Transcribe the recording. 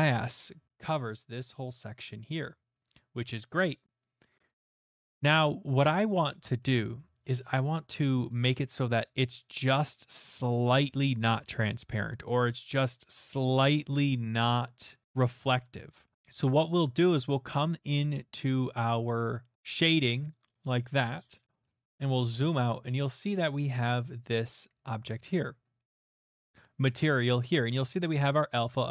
class covers this whole section here, which is great. Now, what I want to do is I want to make it so that it's just slightly not transparent, or it's just slightly not reflective. So what we'll do is we'll come into our shading like that, and we'll zoom out, and you'll see that we have this object here, material here, and you'll see that we have our alpha